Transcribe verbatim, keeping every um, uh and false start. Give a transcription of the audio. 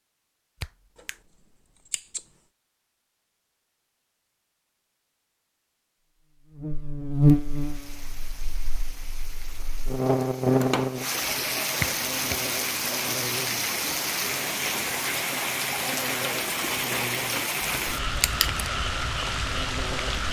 (no speech)